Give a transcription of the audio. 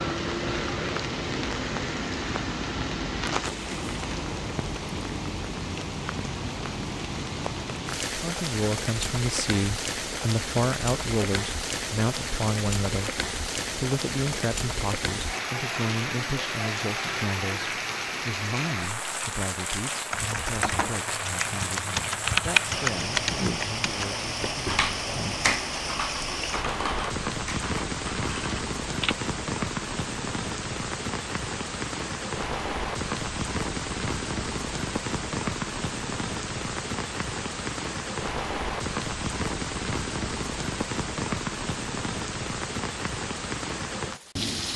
The roar comes from the sea, and the far-out rollers mount upon one another, to look at the entrapped impostors, and to join in impish and exultant gambols. "'Tis mine," the bride repeats, and her pulse breaks in her conjured hand. That still,